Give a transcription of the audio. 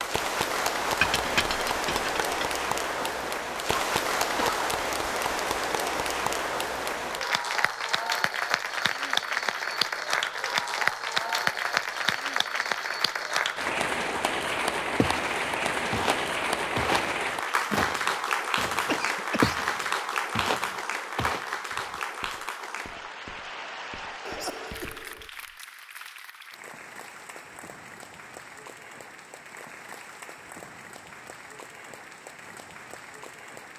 (no speech)